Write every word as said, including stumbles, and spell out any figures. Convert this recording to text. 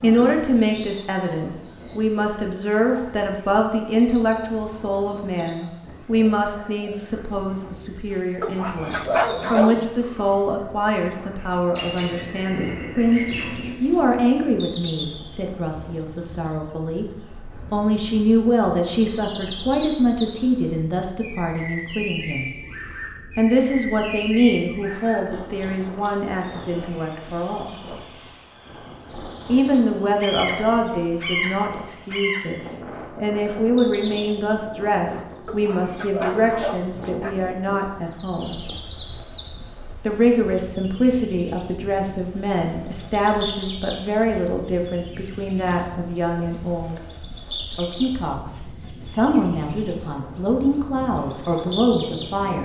In order to make this evident, we must observe that above the intellectual soul of man, we must needs suppose a superior intellect, from which the soul acquires the power of understanding. Prince, you are angry with me, said Graciosa sorrowfully. Only she knew well that she suffered quite as much as he did in thus departing and quitting him. And this is what they mean who hold that there is one active intellect for all. Even the weather of dog days would not excuse this, and if we would remain thus dressed, we must give directions that we are not at home. The rigorous simplicity of the dress of men establishes but very little difference between that of young and old. Or peacocks, some were mounted upon floating clouds or globes of fire.